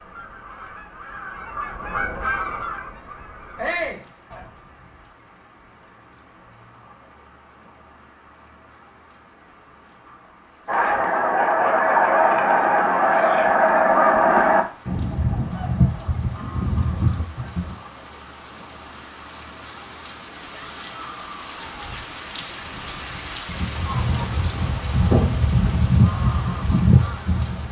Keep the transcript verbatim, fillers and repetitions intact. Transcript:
Hey!